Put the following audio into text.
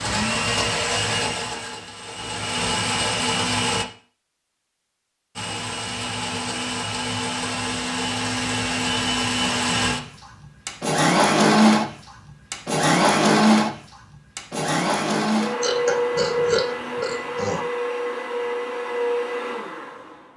(no speech)